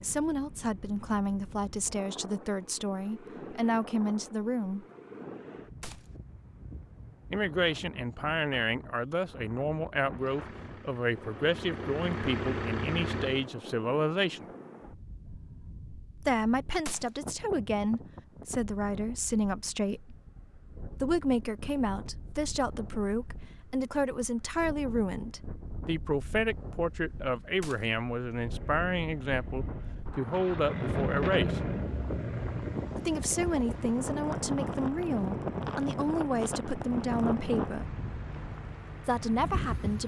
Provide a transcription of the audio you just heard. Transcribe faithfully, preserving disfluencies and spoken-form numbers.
Someone else had been climbing the flight of stairs to the third story, and now came into the room. Immigration and pioneering are thus a normal outgrowth of a progressive growing people in any stage of civilization. There, my pen stubbed its toe again, said the writer, sitting up straight. The wigmaker came out, fished out the peruke, and declared it was entirely ruined. The prophetic portrait of Abraham was an inspiring example to hold up before a race. I think of so many things and I want to make them real, and the only way is to put them down on paper. That never happened to